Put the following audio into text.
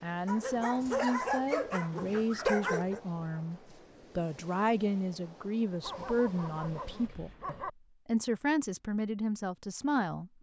"Anselm," he said, and raised his right arm, "the dragon is a grievous burden on the people." And Sir Francis permitted himself to smile.